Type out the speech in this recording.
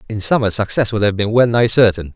In summer, success would have been well nigh certain.